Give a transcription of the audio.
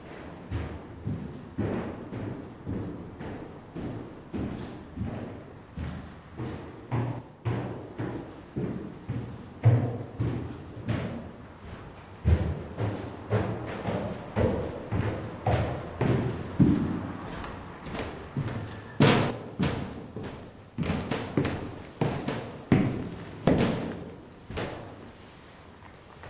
(no speech)